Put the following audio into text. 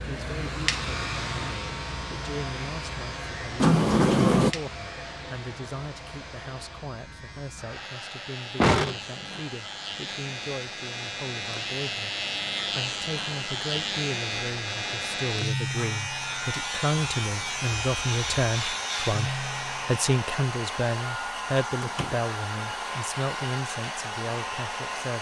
It's very beautiful but during the last month of her life, and the desire to keep the house quiet for her sake must have been the beginning of that freedom which we enjoyed during the whole of our boyhood. I have taken up a great deal of room with the story of the Green, but it clung to me and would often return. One had seen candles burning, heard the little bell ringing, and smelt the incense of the old Catholic service.